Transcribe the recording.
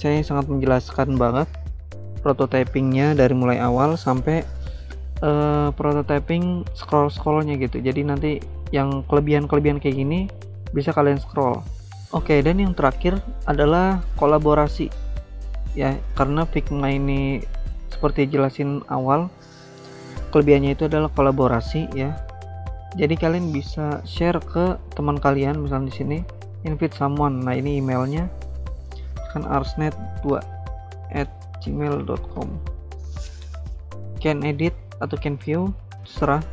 saya sangat menjelaskan banget prototypingnya dari mulai awal sampai prototyping scrollnya gitu. Jadi nanti yang kelebihan kayak gini bisa kalian scroll. Oke, dan yang terakhir adalah kolaborasi ya, karena Figma ini seperti jelasin awal, kelebihannya itu adalah kolaborasi ya. Jadi kalian bisa share ke teman kalian, misalnya di sini invite someone. Nah, ini emailnya kan arsnet2@gmail.com. Can edit atau can view, terserah.